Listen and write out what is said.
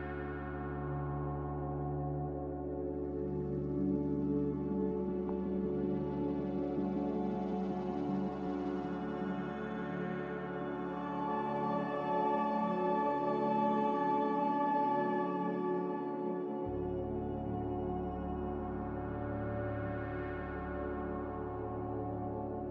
(no speech)